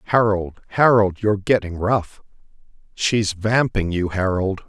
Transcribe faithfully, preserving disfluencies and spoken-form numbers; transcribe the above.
Harold, Harold, you're getting rough. She's vamping you, Harold.